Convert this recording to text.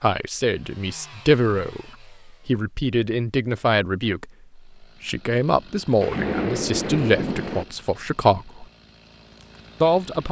"I said Miss Devereux," he repeated in dignified rebuke. "She came up this morning, and the sister left at once for Chicago." Solved upon